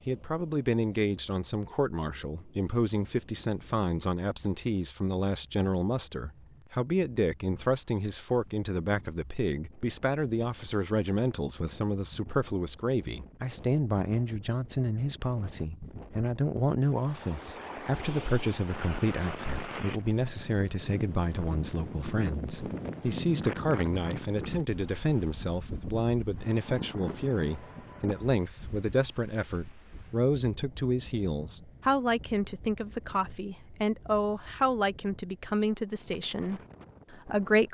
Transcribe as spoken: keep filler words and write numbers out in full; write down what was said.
He had probably been engaged on some court-martial, imposing fifty-cent fines on absentees from the last general muster. Howbeit Dick, in thrusting his fork into the back of the pig, bespattered the officer's regimentals with some of the superfluous gravy. "I stand by Andrew Johnson and his policy, and I don't want no office." After the purchase of a complete outfit, it will be necessary to say goodbye to one's local friends. He seized a carving knife and attempted to defend himself with blind but ineffectual fury, and at length, with a desperate effort, rose and took to his heels. How like him to think of the coffee, and oh, how like him to be coming to the station. A great